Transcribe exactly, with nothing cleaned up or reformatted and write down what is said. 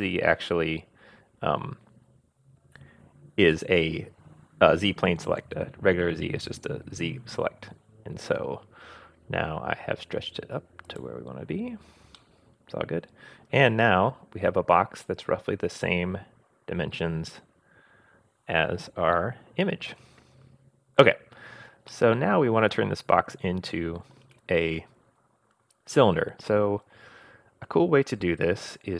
actually um, is a, a Z-plane select. A regular Z is just a Z select. And so now I have stretched it up to where we want to be. It's all good. And now we have a box that's roughly the same dimensions as our image. Okay, so now we want to turn this box into a cylinder. So a cool way to do this is